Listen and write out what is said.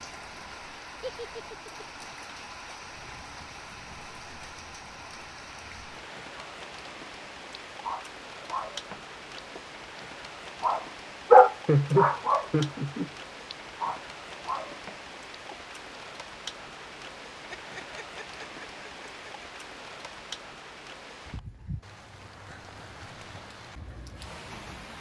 (no speech)